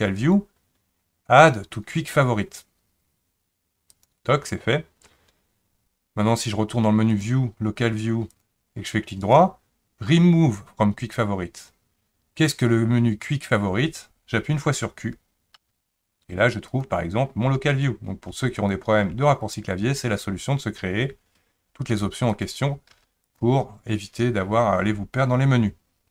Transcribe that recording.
Vertical View, Add to Quick Favorite. Toc, c'est fait. Maintenant, si je retourne dans le menu View, Local View, et que je fais clic droit, Remove from Quick Favorite. Qu'est-ce que le menu Quick Favorite? J'appuie une fois sur Q. Et là, je trouve par exemple mon Local View. Donc pour ceux qui ont des problèmes de raccourci clavier, c'est la solution de se créer toutes les options en question pour éviter d'avoir à aller vous perdre dans les menus.